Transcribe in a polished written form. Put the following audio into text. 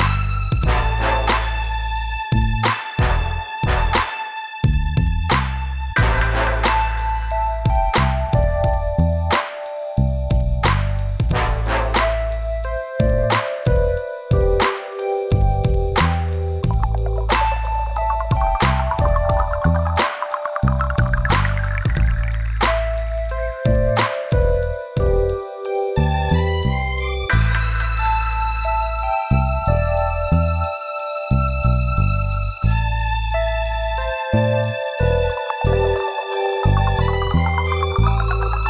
(no speech)